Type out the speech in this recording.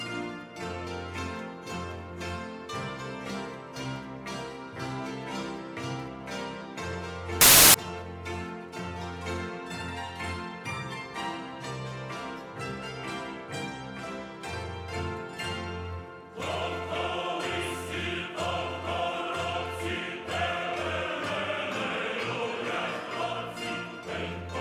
(no speech)